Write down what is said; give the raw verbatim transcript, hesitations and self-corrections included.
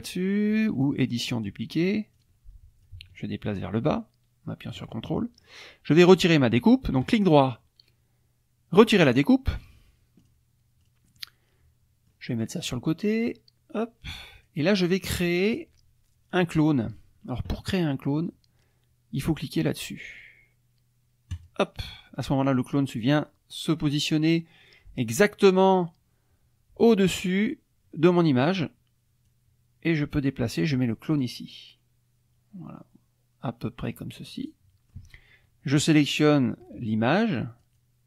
dessus, ou édition dupliquée. Je déplace vers le bas, en appuyant sur contrôle. Je vais retirer ma découpe, donc clic droit, retirer la découpe. Je vais mettre ça sur le côté, hop, et là je vais créer un clone. Alors pour créer un clone, il faut cliquer là-dessus. Hop, à ce moment-là le clone vient se positionner exactement au-dessus de mon image, et je peux déplacer, je mets le clone ici. Voilà, à peu près comme ceci. Je sélectionne l'image,